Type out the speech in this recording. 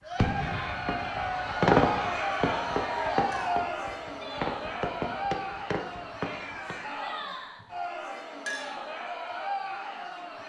(no speech)